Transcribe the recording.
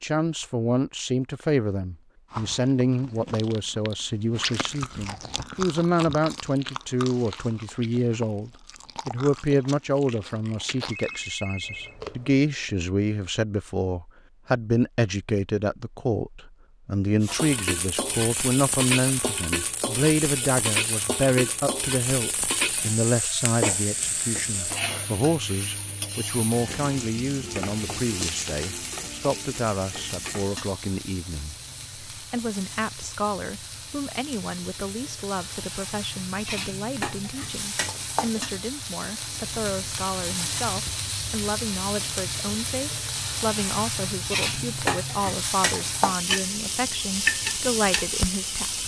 Chance for once seemed to favour them in sending what they were so assiduously seeking. He was a man about 22 or 23 years old, yet who appeared much older from ascetic exercises. De Guiche, as we have said before, had been educated at the court, and the intrigues of this court were not unknown to him. The blade of a dagger was buried up to the hilt in the left side of the executioner. The horses, which were more kindly used than on the previous day, stopped at Arras at 4 o'clock in the evening. And was an apt scholar, whom anyone with the least love for the profession might have delighted in teaching. And Mr. Dinsmore, a thorough scholar himself, and loving knowledge for its own sake, loving also his little pupil with all a father's fond yearning affection, delighted in his task.